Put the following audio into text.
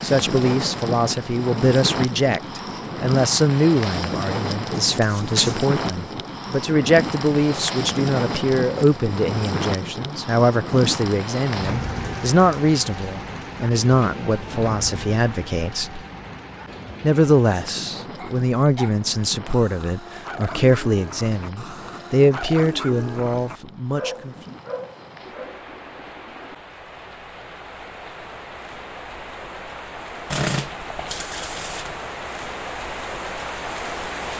Such beliefs, philosophy will bid us reject, unless some new line of argument is found to support them. But to reject the beliefs which do not appear open to any objections, however closely we examine them, is not reasonable, and is not what philosophy advocates. Nevertheless, when the arguments in support of it are carefully examined, they appear to involve much confusion.